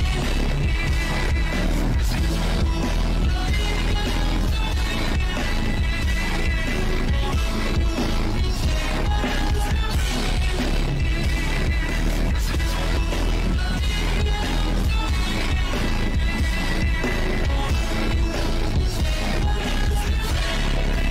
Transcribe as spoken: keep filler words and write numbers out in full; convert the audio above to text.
(no speech)